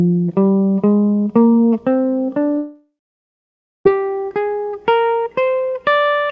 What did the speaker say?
(no speech)